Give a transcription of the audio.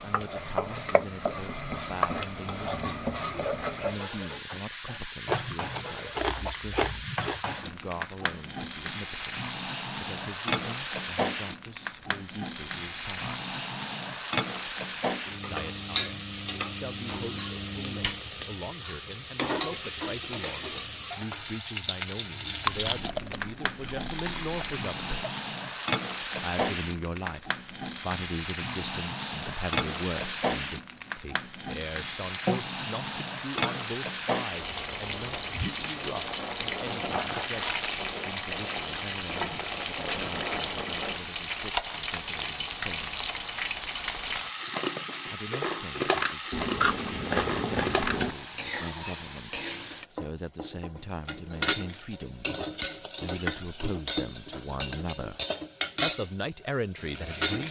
annuity Thomas is an excerpt by and English annuity is not competent to exercise discretion, and God alone is omnipotent, because his wisdom and his justice will reduce it to his power. Shall be hosted full length, a long jerkin, and a cloak but trifling longer. Loose breeches by no means, for they are neither for gentlemen nor for governors. I have given you your life, but it is of existence and comparative worse than to take care, Sancho, not to chew on both sides, and not to be rough in anything except into which the family I do not say government, so as at the same time to maintain freedom, and either to oppose them to one another. Of knight errantry that had